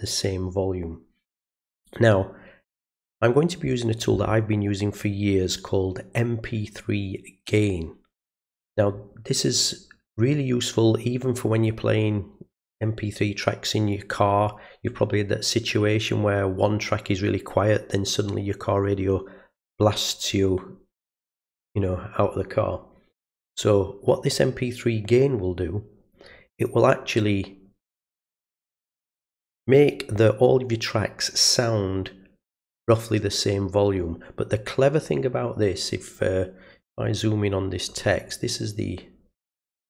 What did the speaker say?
the same volume. Now, I'm going to be using a tool that I've been using for years called MP3 Gain. Now, this is really useful even for when you're playing MP3 tracks in your car. You're probably in that situation where one track is really quiet, then suddenly your car radio blasts you out of the car. So what this MP3 Gain will do, it will actually make all of your tracks sound roughly the same volume. But the clever thing about this, if I zoom in on this text, this is the